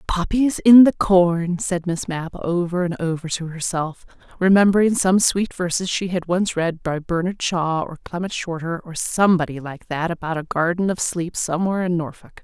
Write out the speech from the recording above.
"Poppy's in the corn," said Miss Mapp over and over to herself, remembering some sweet verses she had once read by Bernard Shaw or Clement Shorter or somebody like that about a garden of sleep somewhere in Norfolk.